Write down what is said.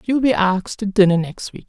You'll be asked to dinner next week.